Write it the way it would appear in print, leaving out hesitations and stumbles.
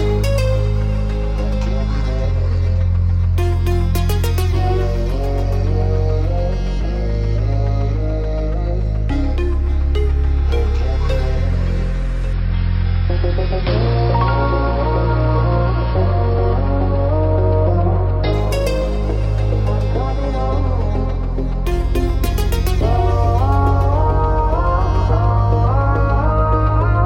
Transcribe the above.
(no speech)